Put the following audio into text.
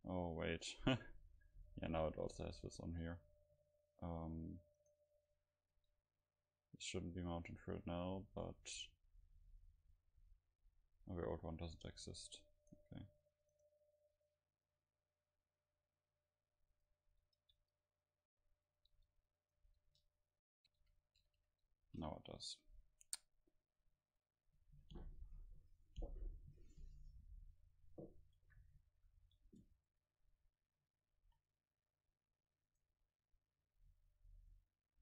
Oh wait. Yeah, now it also has this on here. This shouldn't be mountain fruit now, but oh, the old one doesn't exist. Okay. Now it does.